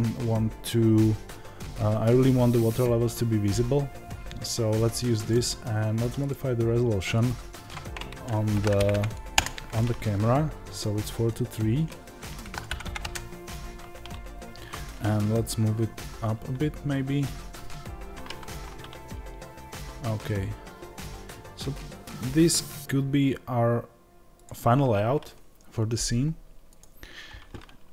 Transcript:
want to... I really want the water levels to be visible. So let's use this and let's modify the resolution on the camera. So it's 4:3. And let's move it up a bit maybe. Okay. So this could be our final layout for the scene.